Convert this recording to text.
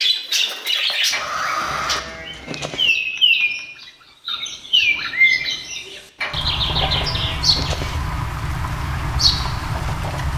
(no speech)